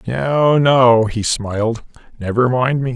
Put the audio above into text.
"Oh, no," he smiled. "Never mind me.